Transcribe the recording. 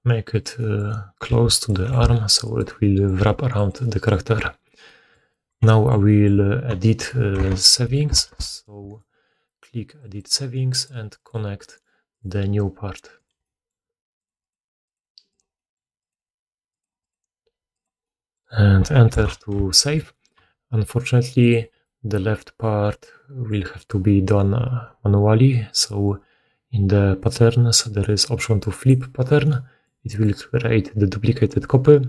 make it close to the arm, so it will wrap around the character. Now I will edit settings, so click Edit Settings and connect the new part. And enter to save. Unfortunately, the left part will have to be done manually, so in the patterns there is option to flip pattern. It will create the duplicated copy,